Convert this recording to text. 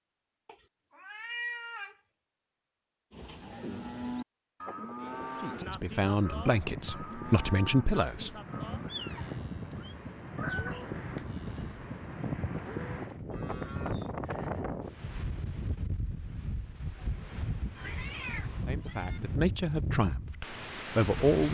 To be found, blankets, not to mention pillows. Came the fact that nature had triumphed over all